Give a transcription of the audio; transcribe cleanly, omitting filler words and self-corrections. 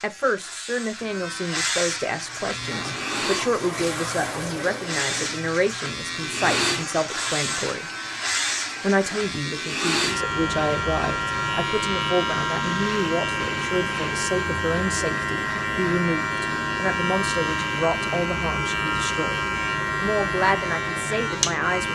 At first, Sir Nathaniel seemed disposed to ask questions, but shortly gave this up when he recognized that the narration was concise and self-explanatory. When I told you the conclusions at which I arrived, I put in the foreground that Amelia Watford should, for the sake of her own safety, be removed, and that the monster which had wrought all the harm should be destroyed. More glad than I can say that my eyes were